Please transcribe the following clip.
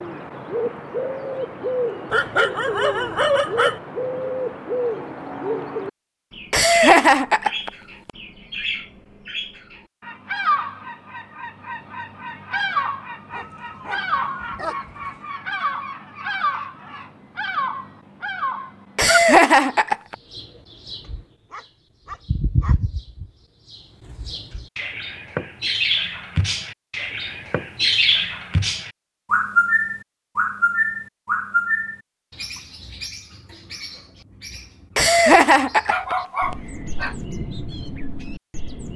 (no speech)